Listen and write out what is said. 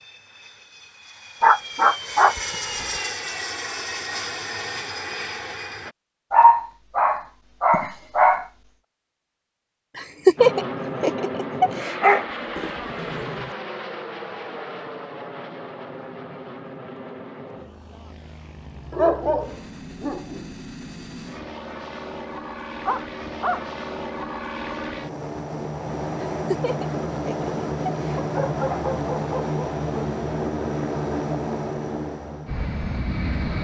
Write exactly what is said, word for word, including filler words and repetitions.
(no speech)